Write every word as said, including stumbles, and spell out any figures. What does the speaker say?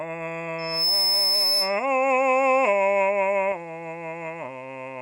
(no speech)